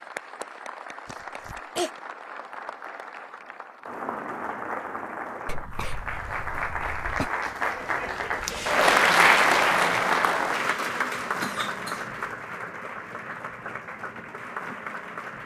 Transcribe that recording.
(no speech)